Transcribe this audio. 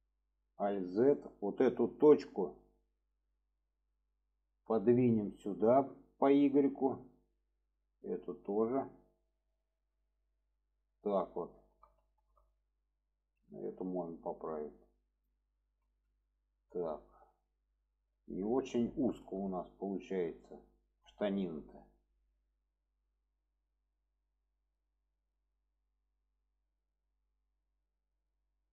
AZ, вот эту точку подвинем сюда по Y, эту тоже. Так вот. Эту можно поправить. Так. И очень узко у нас получается штанина-то.